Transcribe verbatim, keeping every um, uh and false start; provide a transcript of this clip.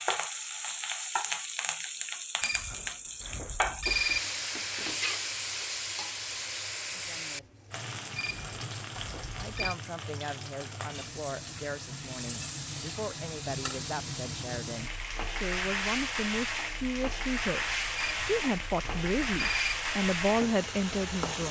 I found something I've hid on the floor upstairs this morning before anybody was up, said Sheridan. Joe was one of the most curiously hurt. He had fought bravely, and the ball had entered his groin.